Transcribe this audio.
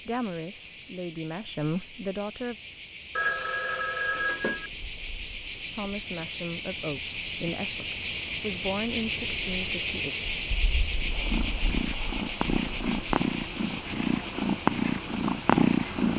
Damaris, Lady Masham, the daughter of Thomas Masham of Oates in Essex, was born in 1658.